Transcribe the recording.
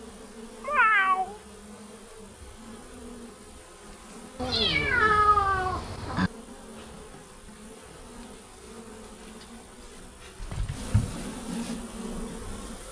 (no speech)